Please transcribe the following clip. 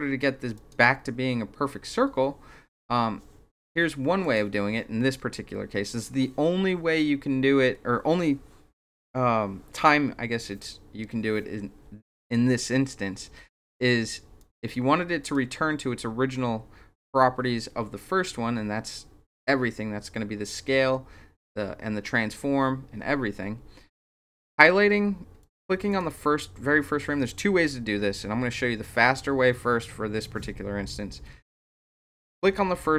to get this back to being a perfect circle, here's one way of doing it in this particular case. This is the only way you can do it, or only time I guess you can do it in this instance, is if you wanted it to return to its original properties of the first one, and that's everything. That's going to be the scale and the transform and everything. Clicking on the very first frame, there's two ways to do this, and I'm going to show you the faster way first for this particular instance. Click on the first